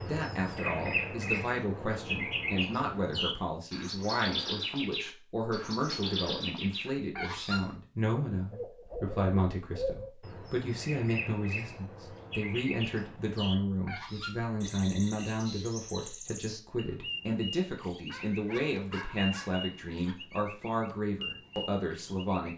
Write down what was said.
That, after all, is the vital question, and not whether her policy is wise or foolish, or her commercial development inflated or sound. "No, madame," replied Monte Cristo, "but you see I make no resistance." They re-entered the drawing-room, which Valentine and Madame de Villefort had just quitted. And the difficulties in the way of the Pan-Slavic dream are far graver. Other Slavonic